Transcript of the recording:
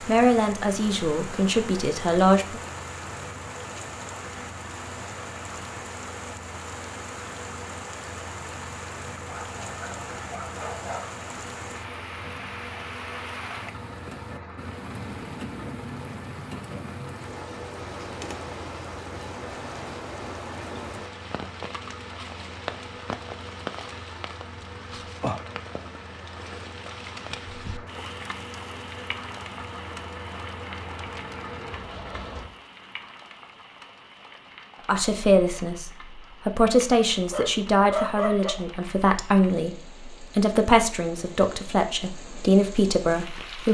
Maryland, as usual, contributed her large utter fearlessness, her protestations that she died for her religion and for that only, and of the pesterings of Dr. Fletcher, Dean of Peterborough,